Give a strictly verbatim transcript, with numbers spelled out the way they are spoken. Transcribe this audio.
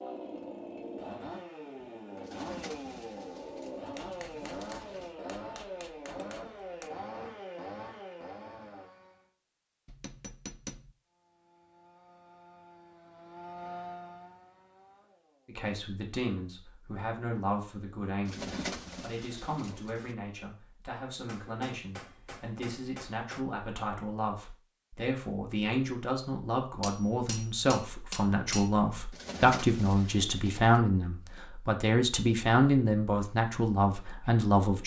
The case with the demons, who have no love for the good angels, but it is common to every nature to have some inclination, and this is its natural appetite or love. Therefore the angel does not love God more than himself from natural love. Deductive knowledge is to be found in them, but there is to be found in them both natural love and love of